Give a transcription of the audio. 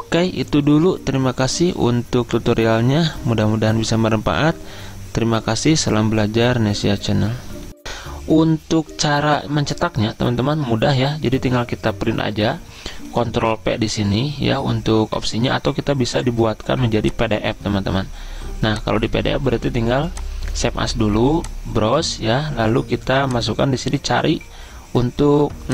Oke, itu dulu. Terima kasih untuk tutorialnya. Mudah-mudahan bisa bermanfaat. Terima kasih. Salam belajar Nesia Channel. Untuk cara mencetaknya, teman-teman, mudah ya. Jadi tinggal kita print aja. Ctrl P di sini ya untuk opsinya, atau kita bisa dibuatkan menjadi PDF, teman-teman. Nah, kalau di PDF berarti tinggal save as dulu, browse ya, lalu kita masukkan di sini cari untuk